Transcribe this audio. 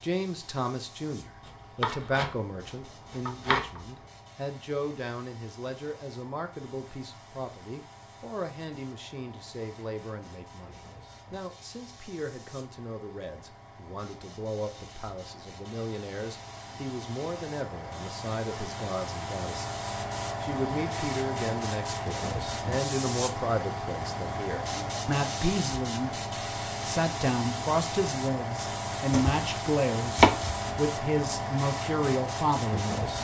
James Thomas Jr., the tobacco merchant in Richmond, had Joe down in his ledger as a marketable piece of property or a handy machine to save labor and make money. Now, since Peter had come to know the Reds, who wanted to blow up the palaces of the millionaires, he was more than ever on the side of his gods and goddesses. She would meet Peter again the next day, and in a more private place than here. Matt Beasley sat down, crossed his legs, and matched glares with his mercurial father-in-law.